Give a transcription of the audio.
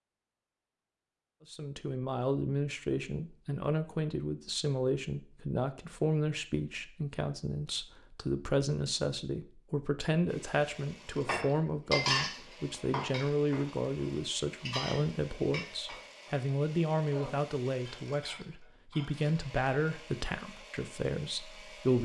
Accustomed to a mild administration and unacquainted with dissimulation, could not conform their speech and countenance to the present necessity, or pretend attachment to a form of government which they generally regarded with such violent abhorrence. Having led the army without delay to Wexford, he began to batter the town. Affairs